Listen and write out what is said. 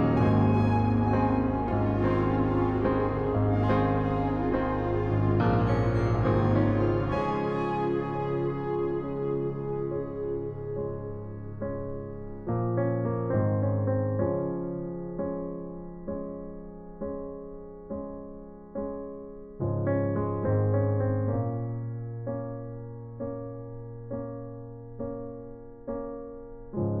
(no speech)